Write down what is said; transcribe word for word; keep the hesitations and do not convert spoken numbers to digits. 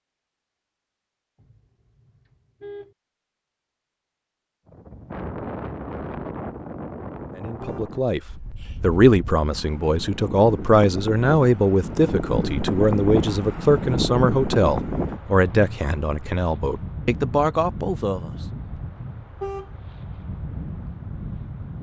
And in public life, the really promising boys who took all the prizes are now able with difficulty to earn the wages of a clerk in a summer hotel or a deckhand on a canal boat. Take the bark off both of us.